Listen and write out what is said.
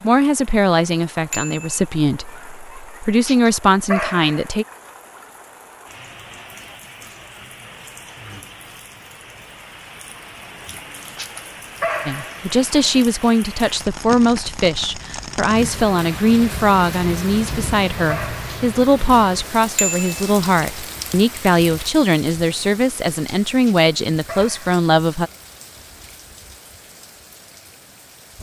More has a paralyzing effect on the recipient, producing a response in kind that takes But just as she was going to touch the foremost fish, her eyes fell on a green frog on his knees beside her. His little paws crossed over his little heart. The unique value of children is their service as an entering wedge in the close-grown love of